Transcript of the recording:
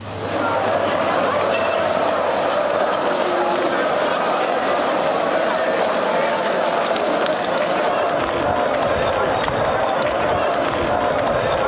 (no speech)